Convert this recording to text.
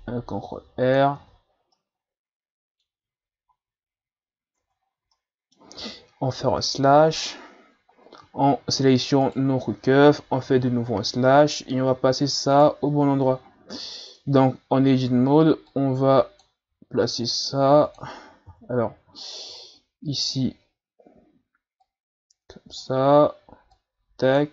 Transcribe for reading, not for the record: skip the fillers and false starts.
CTRL R. On fait un slash. On sélectionne notre curve, on fait de nouveau un slash et on va passer ça au bon endroit. Donc en edit mode, on va placer ça. Alors ici, comme ça, tac,